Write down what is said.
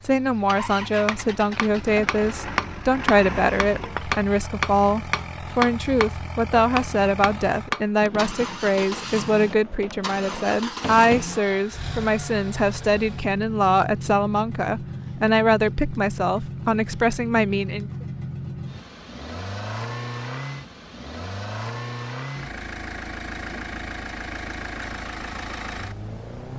Say no more, Sancho, said Don Quixote at this. Don't try to better it, and risk a fall. For in truth, what thou hast said about death in thy rustic phrase is what a good preacher might have said. I, sirs, for my sins have studied canon law at Salamanca, and I rather pick myself on expressing my meaning.